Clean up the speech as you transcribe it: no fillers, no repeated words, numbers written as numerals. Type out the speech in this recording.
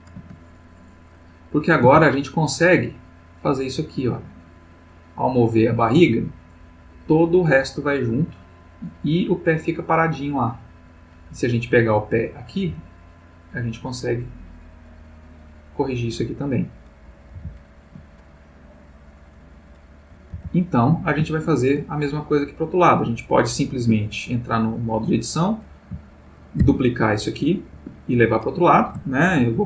Porque agora a gente consegue fazer isso aqui, ó. Ao mover a barriga, todo o resto vai junto e o pé fica paradinho lá. Se a gente pegar o pé aqui, a gente consegue corrigir isso aqui também. Então, a gente vai fazer a mesma coisa aqui para o outro lado. A gente pode simplesmente entrar no modo de edição, duplicar isso aqui e levar para o outro lado, né? Eu vou